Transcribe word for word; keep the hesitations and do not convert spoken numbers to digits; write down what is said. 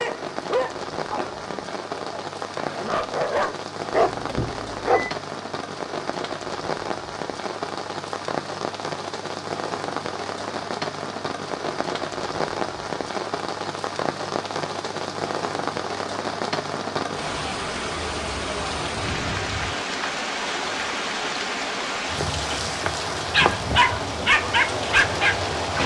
(no speech)